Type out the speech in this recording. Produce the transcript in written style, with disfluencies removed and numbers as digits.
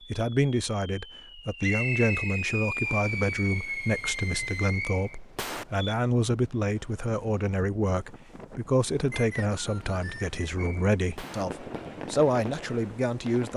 It had been decided that the young gentleman should occupy the bedroom next to Mr. Glenthorpe, and Anne was a bit late with her ordinary work, because it had taken her some time to get his room ready. So I naturally began to use